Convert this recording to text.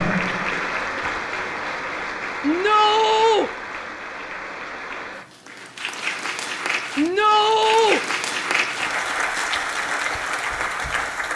No! No!